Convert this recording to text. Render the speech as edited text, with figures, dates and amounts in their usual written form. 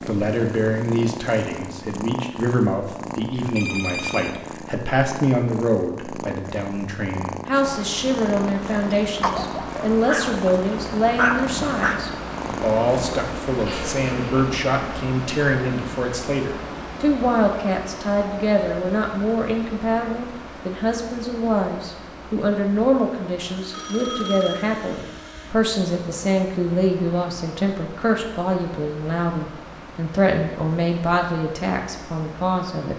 The letter bearing these tidings had reached Rivermouth the evening of my flight, had passed me on the road by the down train. Houses shivered on their foundations, and lesser buildings lay on their sides. A ball stuck full of sand birdshot came tearing into Fort Slater. 2 wildcats tied together were not more incompatible than husbands and wives, who under normal conditions lived together happily. Persons at the Sand Coulee who lost their temper cursed volubly and loudly, and threatened or made bodily attacks upon the cause of it.